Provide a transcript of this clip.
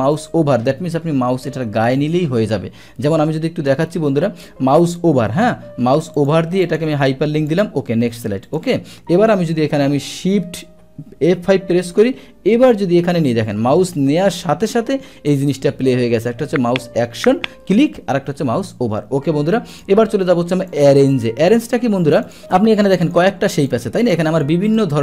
Mouse over, that means আপনি mouse এটার গায়ে নিলেই হয়ে যাবে। যেমন আমি যদি একটু দেখাচ্ছি বন্ধুরা, মাউস ওভার, হ্যাঁ মাউস ওভার দিয়ে এটাকে আমি হাইপার লিঙ্ক দিলাম। ওকে, নেক্সট স্লাইড। ওকে, এবার আমি যদি এখানে আমি শিফট F5 প্রেস করি, এবার যদি এখানে নিয়ে দেখেন মাউস নেওয়ার সাথে সাথে এই জিনিসটা প্লে হয়ে গেছে। একটা হচ্ছে মাউস অ্যাকশন ক্লিক আর একটা হচ্ছে মাউস ওভার। ওকে বন্ধুরা, এবার চলে যাবো হচ্ছে আমরা অ্যারেঞ্জে। অ্যারেঞ্জটা কি বন্ধুরা, আপনি এখানে দেখেন কয়েকটা শেপ আছে তাই না, এখানে আমার বিভিন্ন ধরনের